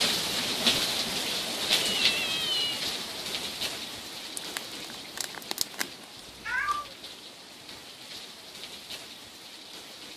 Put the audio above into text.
(no speech)